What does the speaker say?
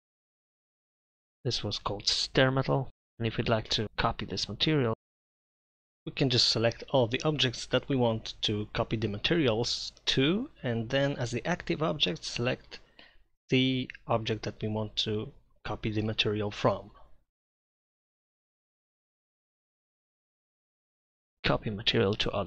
This was called stair metal, and if we'd like to copy this material, we can just select all the objects that we want to copy the materials to, and then as the active object, select the object that we want to copy the material from. Copy material to other.